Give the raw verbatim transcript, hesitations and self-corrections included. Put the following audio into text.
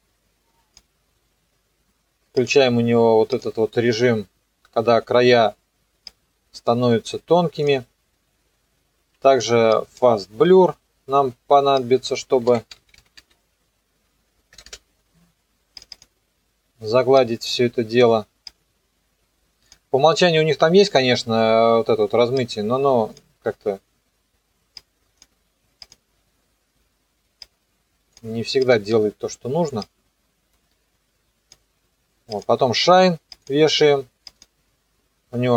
Включаем у него вот этот вот режим, когда края становятся тонкими. Также Fast Blur нам понадобится, чтобы загладить все это дело. По умолчанию у них там есть, конечно, вот это вот размытие, но оно как-то не всегда делает то, что нужно. Вот, потом Shine вешаем. У него